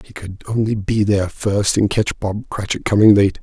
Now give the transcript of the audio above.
He could only be there first and catch Bob Cratchit coming late.